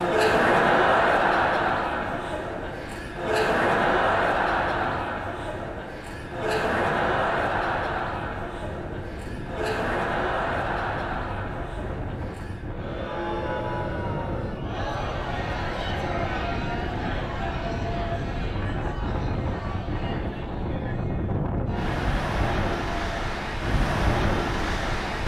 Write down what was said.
(no speech)